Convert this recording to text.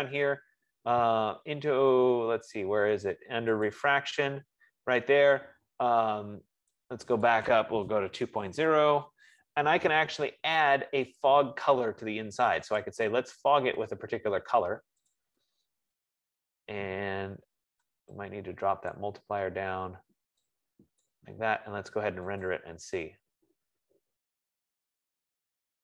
here into, let's see, where is it? Under refraction, right there. Let's go back up. We'll go to 2.0. And I can actually add a fog color to the inside. So I could say, let's fog it with a particular color. And we might need to drop that multiplier down like that. And let's go ahead and render it and see.